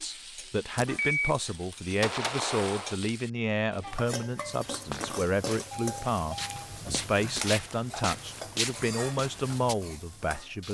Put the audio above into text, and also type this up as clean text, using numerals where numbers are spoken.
that had it been possible for the edge of the sword to leave in the air a permanent substance wherever it flew past, the space left untouched would have been almost a mould of Bathsheba's